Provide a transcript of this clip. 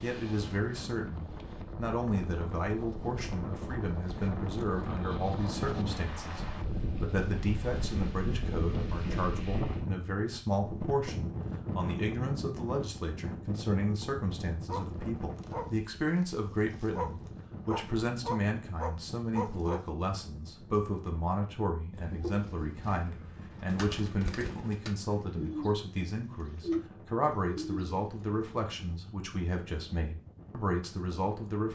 Yet it is very certain, not only that a valuable portion of freedom has been preserved under all these circumstances, but that the defects in the British Code are chargeable in a very small proportion on the ignorance of the legislature concerning the circumstances of the people. The experience of Great Britain, which presents to mankind so many political lessons, both of the monitory and exemplary kind, and which has been frequently consulted in the course of these inquiries, corroborates the result of the reflections which we have just made.